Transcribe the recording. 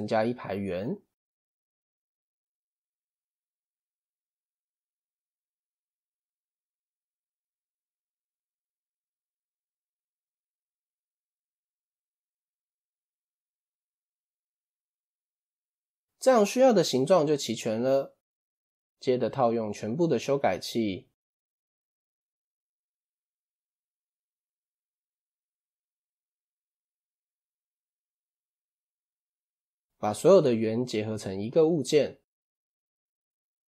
加一排圆。这样需要的形状就齐全了。接着套用全部的修改器，把所有的圆结合成一个物件。